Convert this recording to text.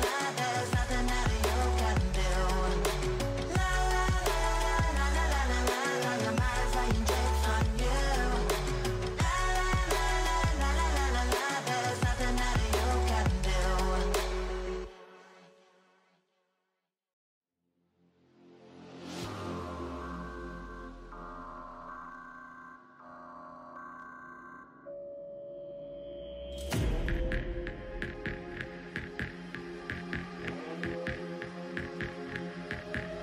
There's nothing that you can do. La la la la la la la la la. Your mind's playing tricks on you. La la la la la la la la. There's nothing that you can do.